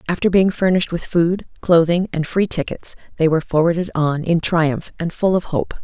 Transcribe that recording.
After being furnished with food, clothing, and free tickets, they were forwarded on in triumph and full of hope.